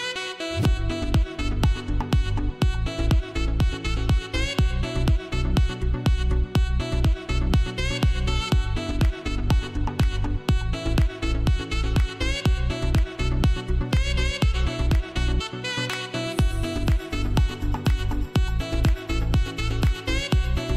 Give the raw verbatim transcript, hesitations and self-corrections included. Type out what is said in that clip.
(no speech)